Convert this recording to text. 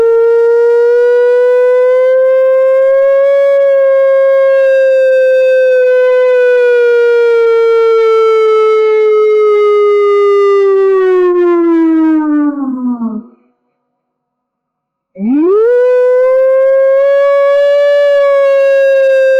(no speech)